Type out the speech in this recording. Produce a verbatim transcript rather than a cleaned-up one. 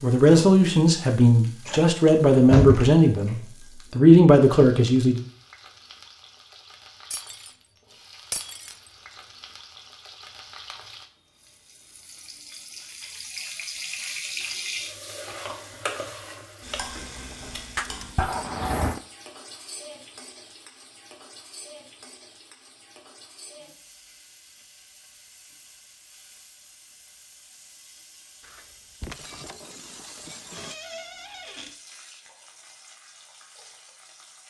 Where the resolutions have been just read by the member presenting them, the reading by the clerk is usually